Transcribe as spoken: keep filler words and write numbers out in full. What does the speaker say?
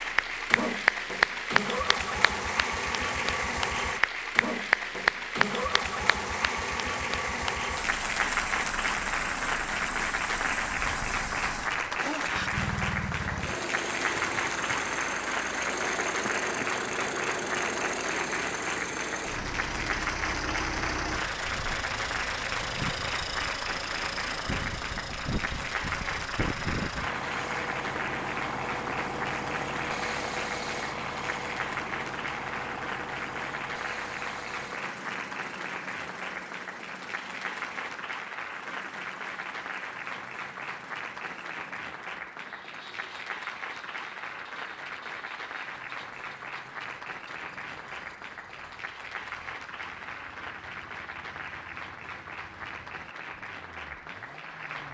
(no speech)